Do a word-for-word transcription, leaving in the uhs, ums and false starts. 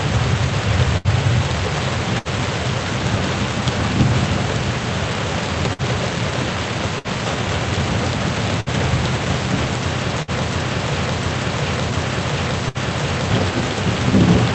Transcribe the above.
(no speech)